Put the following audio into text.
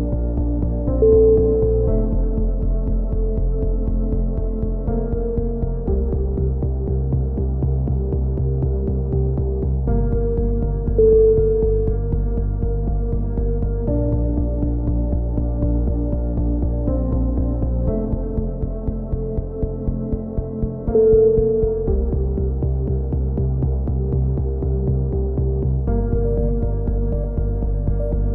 (no speech)